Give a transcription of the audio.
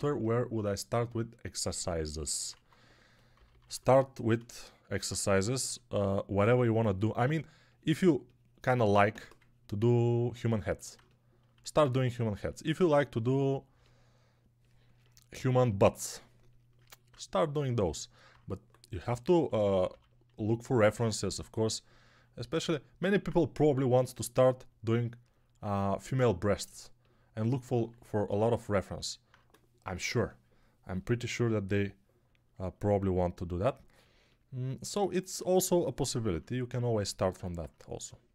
where would I start with exercises? Start with exercises, whatever you want to do. I mean, if you kind of like to do human heads, start doing human heads. If you like to do human butts, start doing those. But you have to look for references, of course. Especially, many people probably want to start doing female breasts and look for a lot of reference. I'm pretty sure that they probably want to do that. So it's also a possibility. You can always start from that also.